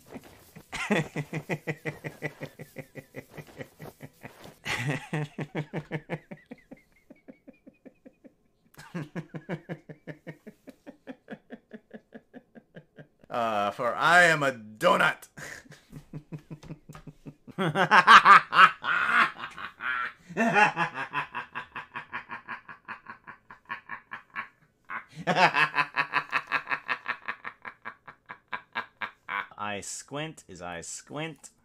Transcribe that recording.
For I am a donut. I squint as I squint.